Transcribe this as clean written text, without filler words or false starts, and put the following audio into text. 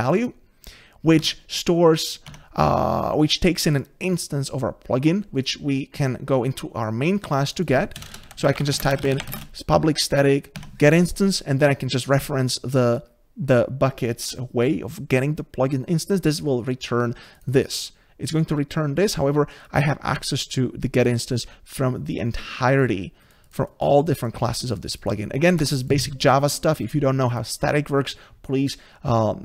value, which stores, which takes in an instance of our plugin, which we can go into our main class to get. So I can just type in public static get instance, and then I can just reference the bucket's way of getting the plugin instance. This will return this. It's going to return this. However, I have access to the get instance from the entirety, from all different classes of this plugin. Again, this is basic Java stuff. If you don't know how static works, please